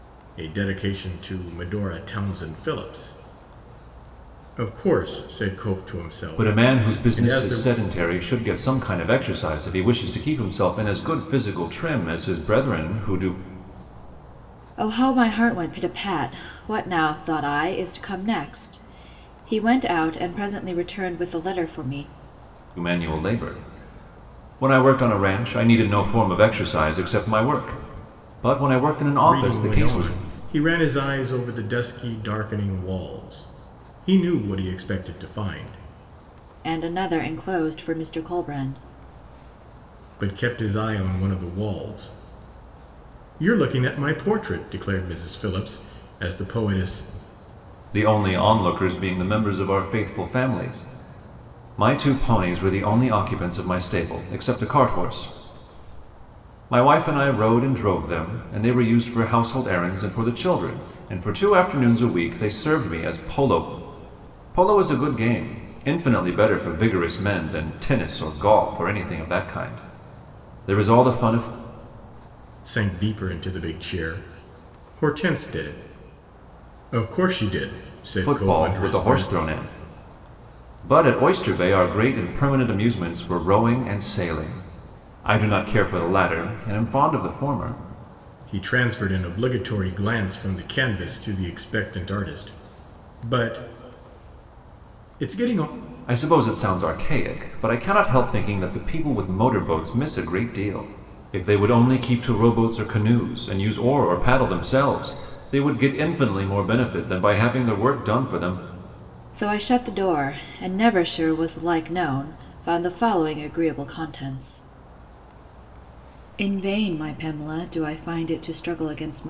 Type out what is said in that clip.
A dedication to Medora Townsend Phillips. Of course, said Cope to himself. But a man whose business is sedentary should get some kind of exercise if he wishes to keep himself in as good physical trim as his brethren who do... Oh, how my heart went pit-a-pat. What now, thought I, is to come next? He went out and presently returned with a letter for me. Manual labor. When I worked on a ranch, I needed no form of exercise except my work. But when I worked in an office, the case was... He ran his eyes over the dusky, darkening walls. He knew what he expected to find. And another enclosed for Mr. Colbrand. But kept his eye on one of the walls. You're looking at my portrait, declared Mrs. Phillips, as the poetess... The only onlookers being the members of our faithful families. My 2 ponies were the only occupants of my stable, except a cart horse. My wife and I rode and drove them, and they were used for household errands and for the children, and for 2 afternoons a week they served me as polo. Polo is a good game, infinitely better for vigorous men than tennis or golf or anything of that kind. There is all the fun of... Sank deeper into the big chair. Hortense did it. Of course she did, said football with a horse thrown in. But at Oyster Bay our great and permanent amusements were rowing and sailing. I do not care for the latter, and am fond of the former. He transferred an obligatory glance from the canvas to the expectant artist. But... it's getting on... I suppose it sounds archaic, but I cannot help thinking that the people with motorboats miss a great deal. If they would only keep to rowboats or canoes, and use oar or paddle themselves, they would get infinitely more benefit than by having their work done for them. So I shut the door, and never sure was the like known, found the following agreeable contents. In vain, my Pamela, do I find it to struggle against